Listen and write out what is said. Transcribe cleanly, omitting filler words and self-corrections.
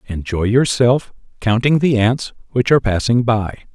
Enjoy yourself counting the ants which are passing by.